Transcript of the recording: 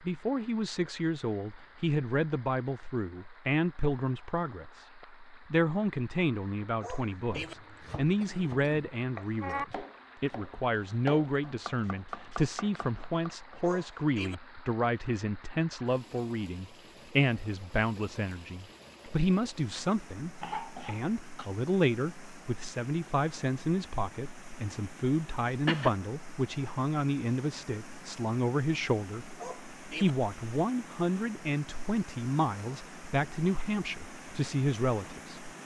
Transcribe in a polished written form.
Before he was 6 years old, he had read the Bible through and Pilgrim's Progress. Their home contained only about 20 books, and these he read and reread. It requires no great discernment to see from whence Horace Greeley derived his intense love for reading and his boundless energy. But he must do something, and a little later, with 75 cents in his pocket and some food tied in a bundle, which he hung on the end of a stick slung over his shoulder, he walked 120 miles back to New Hampshire to see his relatives.